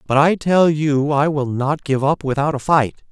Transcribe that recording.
But I tell you, I will not give up without a fight.